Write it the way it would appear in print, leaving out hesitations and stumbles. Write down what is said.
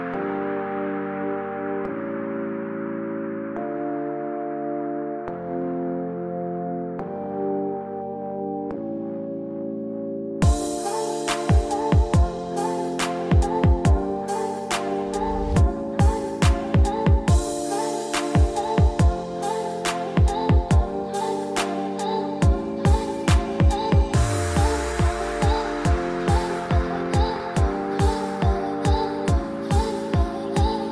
(no speech)